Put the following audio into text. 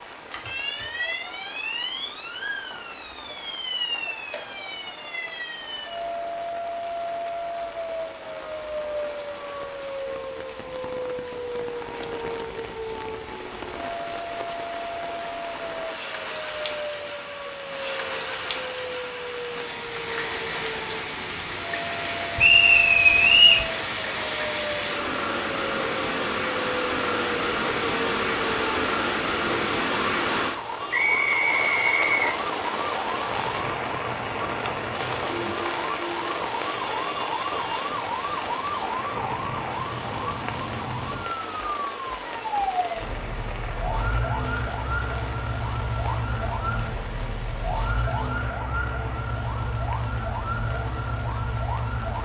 (no speech)